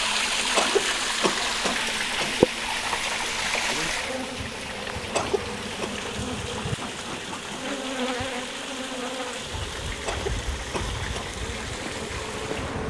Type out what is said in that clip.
(no speech)